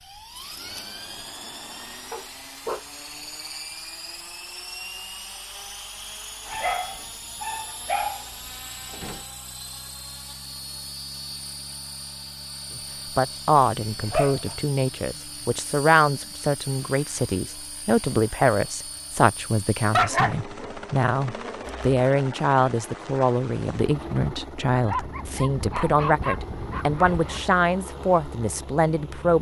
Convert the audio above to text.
but odd and composed of two natures, which surrounds certain great cities, notably Paris. Such was the countersign. Now, the erring child is the corollary of the ignorant child, thing to put on record, and one which shines forth in the splendid